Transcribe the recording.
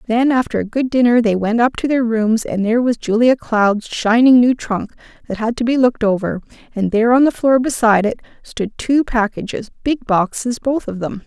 Then, after a good dinner, they went up to their rooms, and there was Julia Cloud's shining new trunk that had to be looked over, and there on the floor beside it stood 2 packages, big boxes, both of them.